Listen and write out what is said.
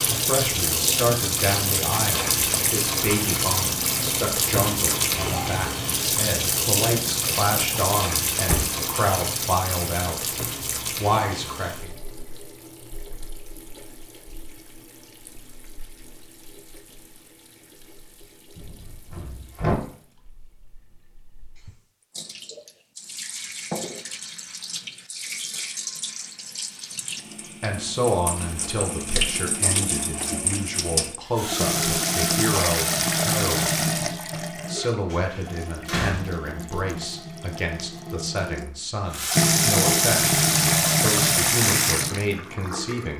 A freshman started down the aisle, his baby bonnet stuck jauntily on the back of his head. The lights flashed on, and the crowd filed out, wisecracking. And so on until the picture ended in the usual close-up of the hero and heroine, silhouetted in a tender embrace against the setting sun. No effect. Those the humor was made conceiving